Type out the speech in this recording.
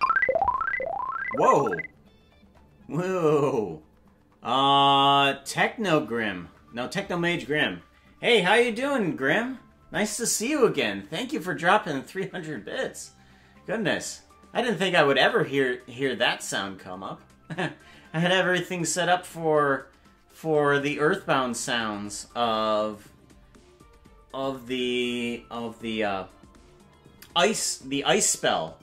Whoa! Whoa! Techno Grim. No, Techno Mage Grim. Hey, how you doing, Grim? Nice to see you again. Thank you for dropping 300 bits. Goodness. I didn't think I would ever hear that sound come up. I had everything set up for the Earthbound sounds of the ice spell